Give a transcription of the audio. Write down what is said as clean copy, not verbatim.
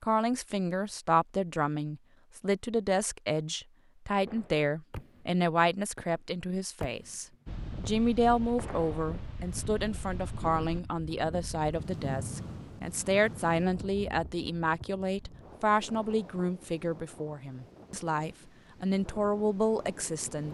Carling's fingers stopped their drumming, slid to the desk edge, tightened there, and a whiteness crept into his face. Jimmie Dale moved over and stood in front of Carling on the other side of the desk and stared silently at the immaculate, fashionably groomed figure before him. His life, an intolerable existence,